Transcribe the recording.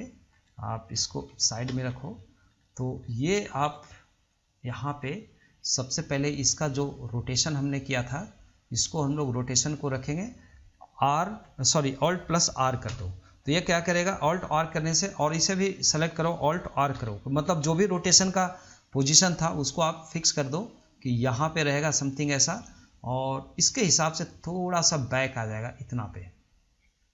आप इसको साइड में रखो। तो ये आप यहाँ पे सबसे पहले इसका जो रोटेशन हमने किया था, इसको हम लोग रोटेशन को रखेंगे ऑल्ट प्लस आर कर दो। तो ये क्या करेगा, ऑल्ट आर करने से, और इसे भी सेलेक्ट करो, ऑल्ट आर करो, मतलब जो भी रोटेशन का पोजीशन था उसको आप फिक्स कर दो कि यहाँ पे रहेगा समथिंग ऐसा, और इसके हिसाब से थोड़ा सा बैक आ जाएगा इतना पे।